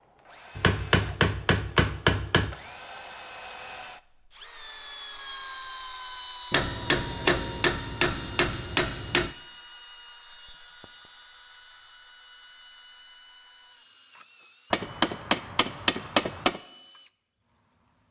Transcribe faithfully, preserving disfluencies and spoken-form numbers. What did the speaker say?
(no speech)